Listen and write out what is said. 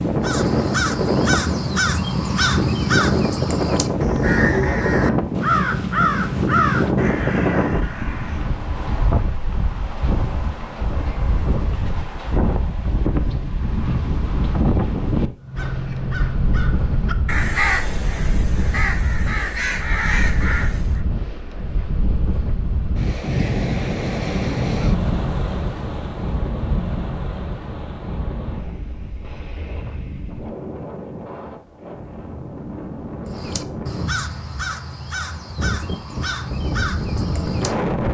(no speech)